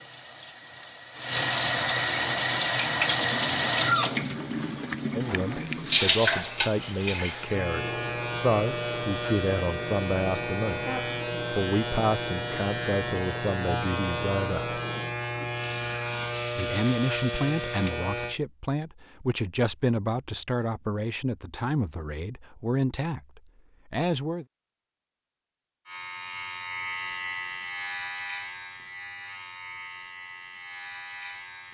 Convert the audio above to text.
England, has offered to take me in his carriage, so we set out on Sunday afternoon, for we parsons can't go till the Sunday duty is over. The ammunition plant and the rocket ship plant, which had just been about to start operation at the time of the raid, were intact, as were